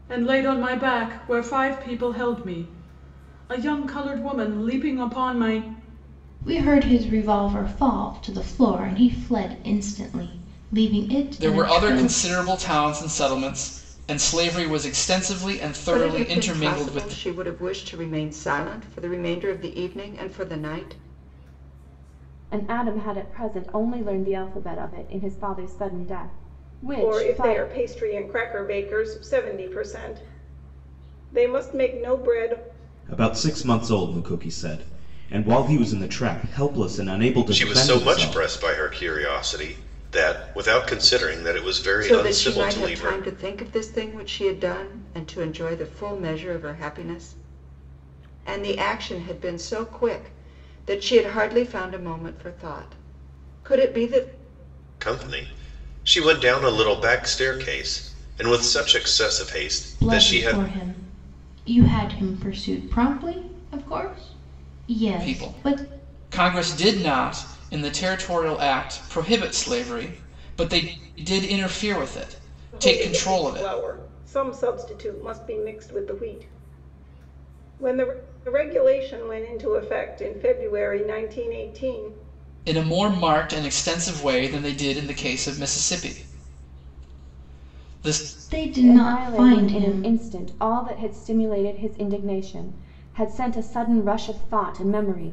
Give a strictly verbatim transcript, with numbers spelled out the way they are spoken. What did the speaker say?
and laid on my back where five people held me, a young colored woman leaping upon my... We heard his revolver fall to the floor, and he fled instantly, leaving it... There were other considerable towns and settlements, and slavery was extensively and thoroughly intermingled with... She would have wished to remain silent for the remainder of the evening and for the night. And Adam had at present only learned the alphabet of it in his father's sudden death, which... Or if they are pastry and cracker bakers, seventy percent. They must make no bread. About six months old, Mukoki said, and while he was in the trap, helpless and unable to defend himself... She was so much pressed by her curiosity that, without considering that it was very uncivil to leave her... So that she might have time to think of this thing which she had done, and to enjoy the full measure of her happiness. And the action had been so quick that she had hardly found a moment for thought. Could it be that... Company. She went down a little back staircase, and with such excessive haste Blood that she had... For him. You had him pursued promptly, of course? Yes, People. But... Congress did not, in the Territorial Act, prohibit slavery, but they did interfere with it, take control of it. Flour. Some substitute must be mixed with the wheat. When the, the regulation went into effect in February nineteen eighteen... in a more marked and extensive way than they did in the case of Mississippi. This they did not find in an instant all that had stimulated his indignation, had sent a sudden rush of thought and memory